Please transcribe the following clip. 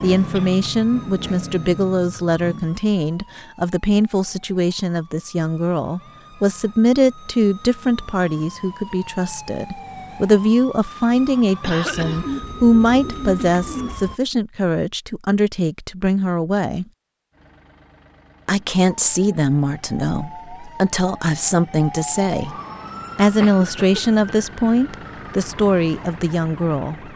The information which Mr. Bigelow's letter contained of the painful situation of this young girl was submitted to different parties who could be trusted, with a view of finding a person who might possess sufficient courage to undertake to bring her away. I can't see them, Martineau, until I've something to say. As an illustration of this point, the story of the young girl